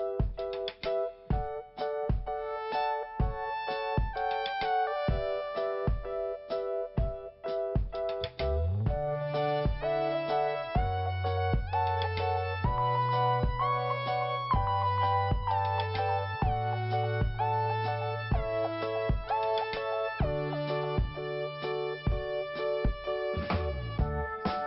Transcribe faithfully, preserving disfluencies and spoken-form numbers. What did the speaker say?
(no speech)